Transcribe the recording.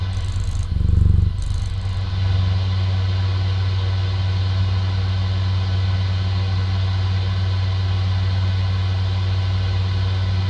(no speech)